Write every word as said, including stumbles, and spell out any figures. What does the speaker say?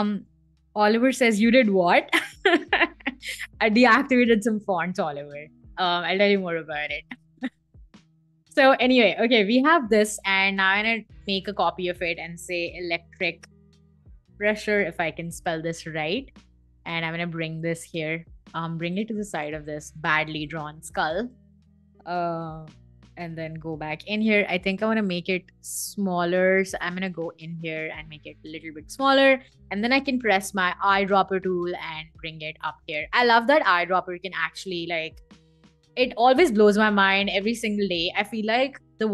Um, Oliver says, you did what? I deactivated some fonts, Oliver. Um, I'll tell you more about it. So anyway, okay, we have this, and now I'm going to make a copy of it and say electric pressure, if I can spell this right. And I'm going to bring this here, um, bring it to the side of this badly drawn skull. Uh, and then go back in here. I think I want to make it smaller. So I'm going to go in here and make it a little bit smaller. And then I can press my eyedropper tool and bring it up here. I love that eyedropper can actually, like, it always blows my mind every single day. I feel like the